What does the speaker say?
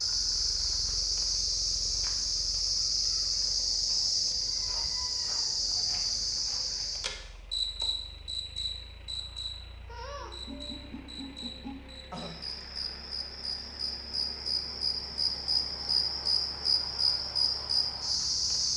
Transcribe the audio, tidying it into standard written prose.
(no speech)